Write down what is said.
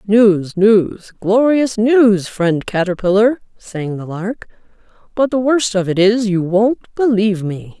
"News, news, glorious news, friend Caterpillar," sang the lark. "But the worst of it is you won't believe me.